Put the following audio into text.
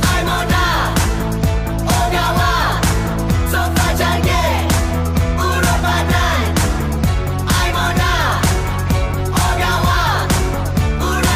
(no speech)